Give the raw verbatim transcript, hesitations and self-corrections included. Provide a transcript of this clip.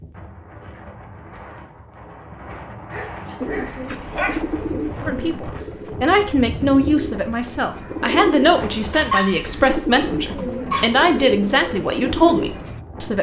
Different people, and I can make no use of it myself. I had the note which you sent by the express messenger, and I did exactly what you told me.